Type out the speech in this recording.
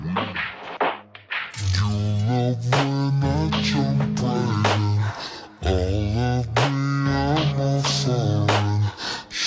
(no speech)